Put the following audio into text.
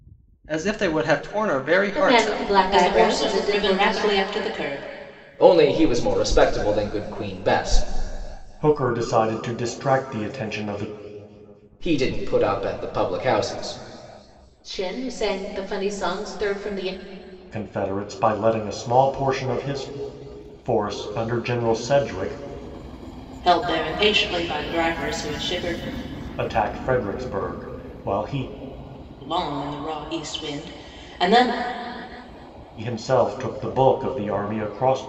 as if they would have torn our very The hearts man with the out. black As the eyebrows horses were driven rapidly up to the curb. Only he was more respectable than good Queen Bess. Hooker decided to distract the attention of the... He didn't put up at the public houses. Shin, who sang the funny songs, third from the Confederates by letting a small portion of his force under General Sedgwick, held there impatiently by the drivers who had shivered, attack Fredericksburg, while he, long in the raw east wind, and then he himself took the bulk of the army across